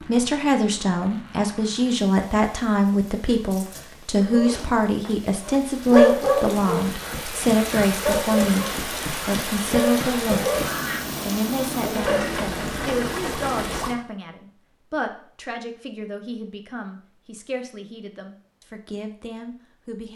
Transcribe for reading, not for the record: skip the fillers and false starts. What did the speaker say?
Mr. Heatherstone, as was usual at that time with the people to whose party he ostensibly belonged, said a grace before me for a considerable length, and then they sat down together. It was his dog snapping at him, but, tragic figure though he had become, he scarcely heeded them. Forgive them who beheld